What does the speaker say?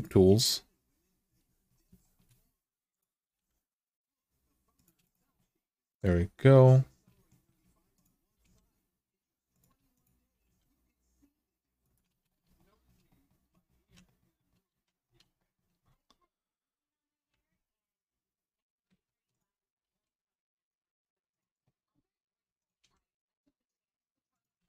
tools. There we go.